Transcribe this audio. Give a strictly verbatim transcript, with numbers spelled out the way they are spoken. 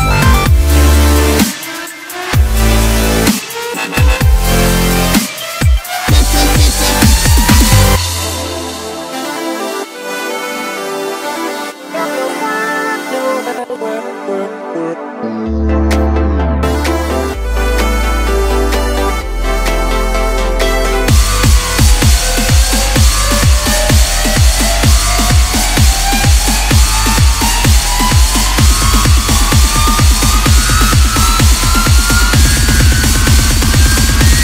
(no speech)